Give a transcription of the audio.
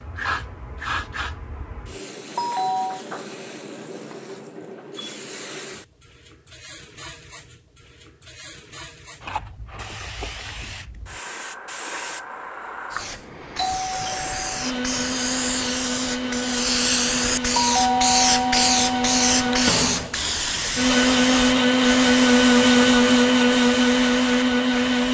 (no speech)